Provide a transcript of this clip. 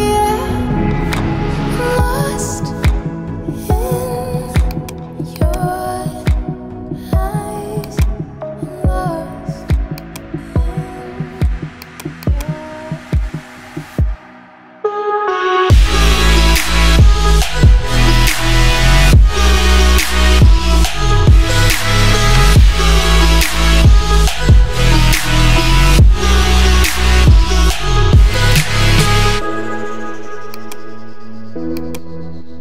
(no speech)